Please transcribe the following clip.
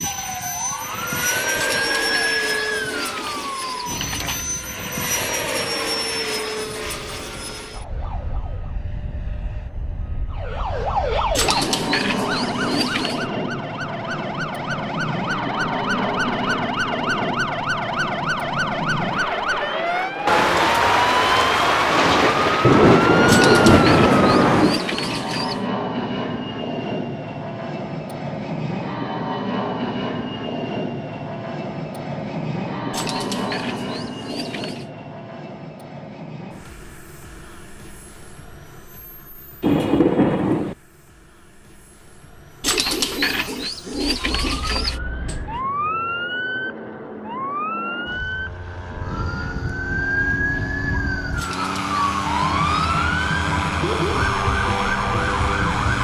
(no speech)